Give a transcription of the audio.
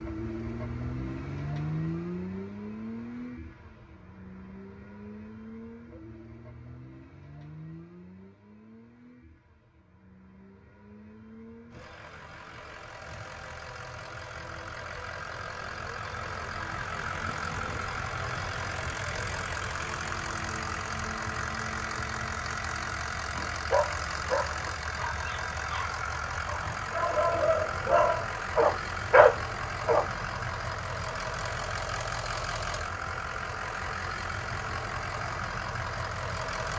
(no speech)